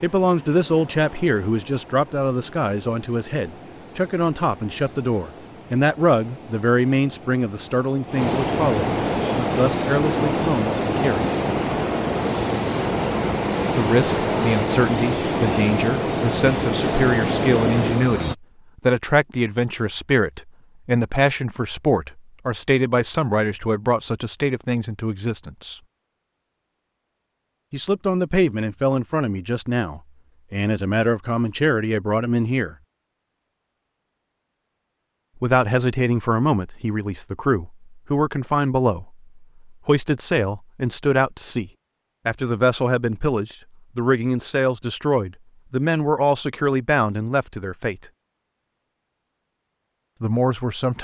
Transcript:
It belongs to this old chap here who has just dropped out of the skies onto his head, chuck it on top and shut the door. And that rug, the very mainspring of the startling things which followed, was thus carelessly thrown off the carriage. The risk, the uncertainty, the danger, the sense of superior skill and ingenuity that attract the adventurous spirit, and the passion for sport are stated by some writers to have brought such a state of things into existence. He slipped on the pavement and fell in front of me just now, and as a matter of common charity I brought him in here. Without hesitating for a moment, he released the crew, who were confined below, hoisted sail, and stood out to sea. After the vessel had been pillaged, the rigging and sails destroyed, the men were all securely bound and left to their fate. The Moors were sometimes